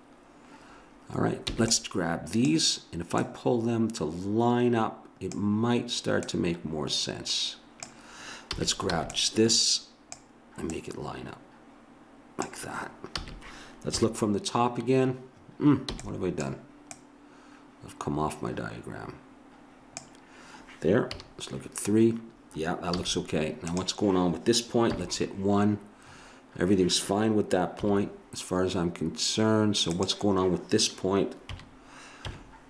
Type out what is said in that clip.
All right, let's grab these, and if I pull them to line up, it might start to make more sense. Let's grab just this and make it line up like that. Let's look from the top again. What have I done? I've come off my diagram. There, let's look at 3. Yeah, that looks okay. Now what's going on with this point? Let's hit 1. Everything's fine with that point as far as I'm concerned. So what's going on with this point?